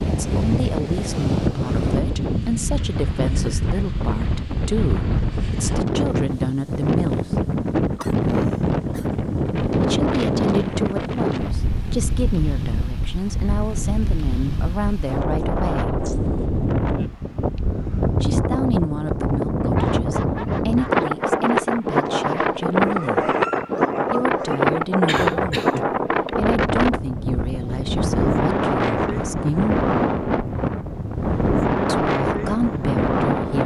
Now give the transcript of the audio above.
It's only a wee small part of it, and such a defenseless little part, too. It's the children down at the mills. It shall be attended to at once. Just give me your directions, and I will send the men around there right away. She's down in one of the milk cottages. Any colleagues, and is in bad shape generally. You are tired and overworked, and I don't think you realize yourself what you are asking. So I can't bear to hear